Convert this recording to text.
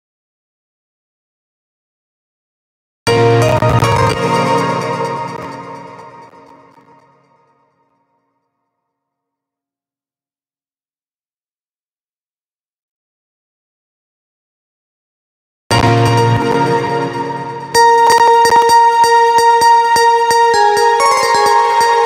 (no speech)